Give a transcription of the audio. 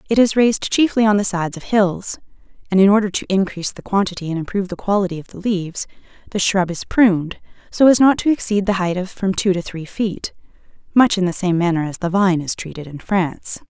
It is raised chiefly on the sides of hills, and in order to increase the quantity and improve the quality of the leaves, the shrub is pruned so as not to exceed the height of from 2 to 3 feet, much in the same manner as the vine is treated in France.